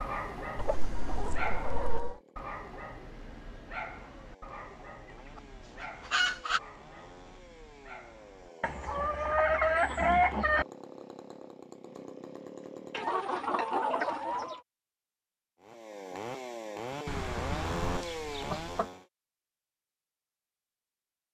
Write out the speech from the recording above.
(no speech)